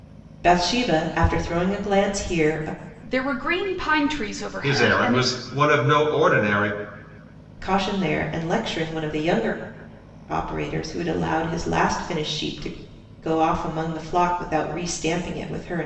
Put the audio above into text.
Bathsheba, after throwing a glance here... There were green pine trees overhead. His errand was one of no ordinary... caution there, and lecturing one of the younger operators who had allowed his last finished sheep to go off among the flock without re-stamping it with her